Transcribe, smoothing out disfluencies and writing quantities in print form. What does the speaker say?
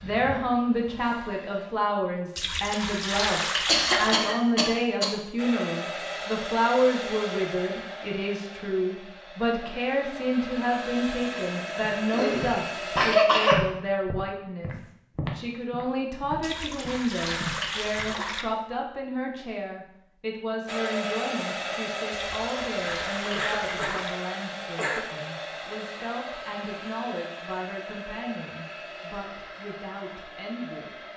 There hung the chaplet of flowers, and the glove. As on the day of the funeral. The flowers were withered, it is true, but care seemed to have been taken that no dust should soil their whiteness. She could only totter to the window, where, propped up in her chair, it was her enjoyment to sit all day and look out upon the landscape, was felt and acknowledged by her companions, but without envy.